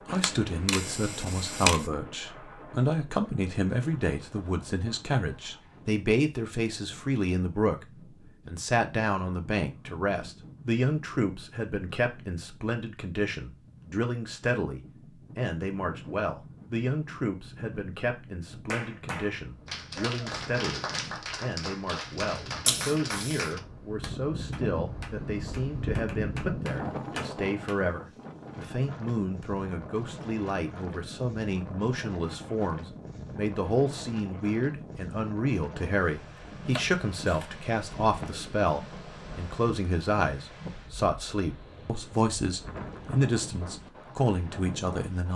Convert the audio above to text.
I stood in with Sir Thomas Hawerburch, and I accompanied him every day to the woods in his carriage. They bathed their faces freely in the brook, and sat down on the bank to rest. The young troops had been kept in splendid condition, drilling steadily, and they marched well. The young troops had been kept in splendid condition, drilling steadily, and they marched well. Those near were so still that they seemed to have been put there to stay forever. The faint moon throwing a ghostly light over so many motionless forms made the whole scene weird and unreal to Harry. He shook himself to cast off the spell, and closing his eyes, sought sleep. Voices in the distance calling to each other in the night.